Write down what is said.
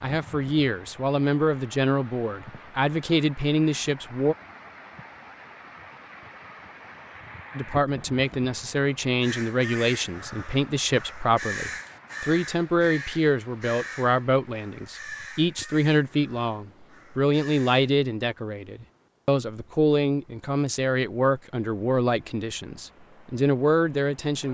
I have for years, while a member of the General Board, advocated painting the ship's War Department to make the necessary change in the regulations and paint the ships properly. 3 temporary piers were built for our boat landings, each 300 feet long, brilliantly lighted and decorated. Those of the coaling and commissariat work under warlike conditions, and in a word, their attention